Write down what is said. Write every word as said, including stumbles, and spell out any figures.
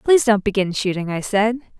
Please don't begin shooting, I said.